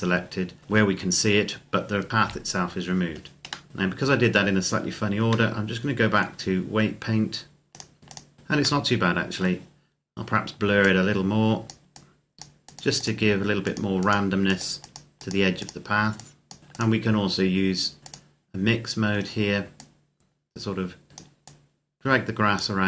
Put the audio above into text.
selected where we can see it, but the path itself is removed. Now because I did that in a slightly funny order, I'm just going to go back to weight paint, and it's not too bad actually. I'll perhaps blur it a little more just to give a little bit more randomness to the edge of the path. And we can also use a mix mode here to sort of drag the grass around